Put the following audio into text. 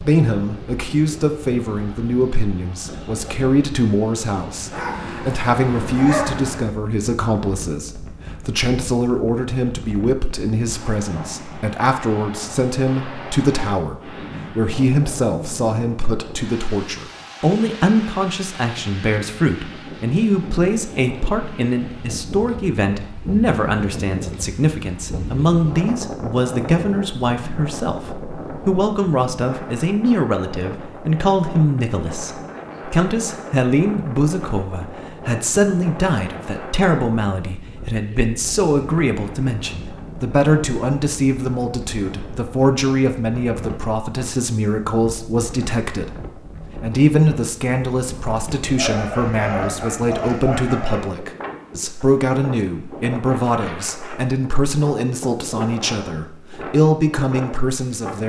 Bainham, accused of favoring the new opinions, was carried to More's house, and having refused to discover his accomplices, the Chancellor ordered him to be whipped in his presence, and afterwards sent him to the Tower, where he himself saw him put to the torture. Only unconscious action bears fruit, and he who plays a part in an historic event never understands its significance. Among these was the governor's wife herself, who welcomed Rostov as a near relative and called him Nicholas. Countess Helene Buzakova had suddenly died of that terrible malady it had been so agreeable to mention. The better to undeceive the multitude, the forgery of many of the prophetess's miracles was detected, and even the scandalous prostitution of her manners was laid open to the public. Broke out anew, in bravados, and in personal insults on each other, ill-becoming persons of their